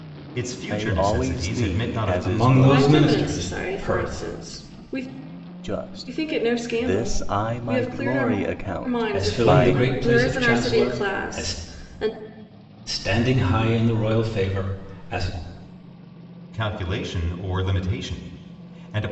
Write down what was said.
Its future necessities admit not as among those ministers. For instance, we think it no scandal. This I my glory account as filling the great place of Chancellor, as standing high in the royal favor, as calculation or limitation.